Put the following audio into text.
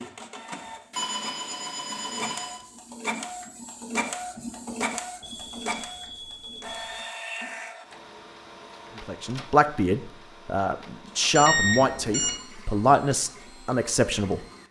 Complexion, black beard, sharp and white teeth, politeness unexceptionable.